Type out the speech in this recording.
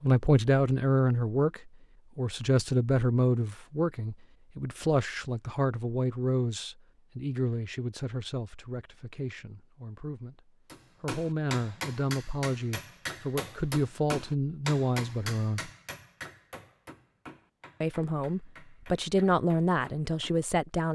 When I pointed out an error in her work, or suggested a better mode of working, it would flush like the heart of a white rose, and eagerly she would set herself to rectification or improvement. Her whole manner a dumb apology for what could be a fault in no wise but her own. Away from home, but she did not learn that until she was set down